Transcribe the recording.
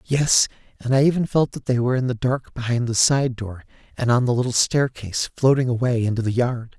Yes, and I even felt that they were in the dark behind the side door and on the little staircase floating away into the yard.